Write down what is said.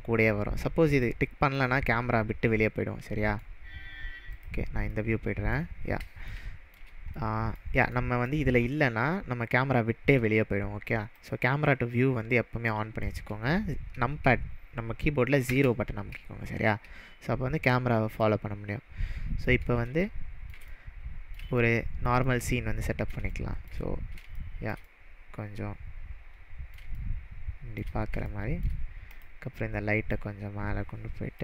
கூடயே வரும். சப்போஸ் இது டிக் பண்ணலன்னா கேமரா விட்டு வெளியே போய்டும். சரியா? ஓகே, நான் இந்த வியூ போய்ட்றேன். நம்ம வந்து இதில் இல்லைன்னா நம்ம கேமரா விட்டே வெளியே போய்டும். Okay, so camera to view வந்து எப்போவுமே ஆன் பண்ணி வச்சுக்கோங்க. நம்பேட் நம்ம கீபோர்டில் 0 பட்டன் அமைக்கிக்கோங்க. சரியா? ஸோ அப்போ வந்து கேமராவை ஃபாலோ பண்ண முடியும். ஸோ இப்போ வந்து ஒரு நார்மல் சீன் வந்து செட்டப் பண்ணிக்கலாம். ஸோ கொஞ்சம் இப்படி பார்க்குற மாதிரி. அதுக்கப்புறம் இந்த லைட்டை கொஞ்சம் மேலே கொண்டு போயிட்டு